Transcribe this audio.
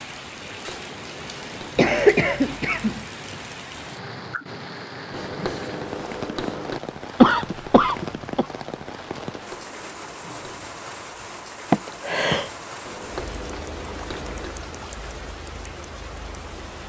(no speech)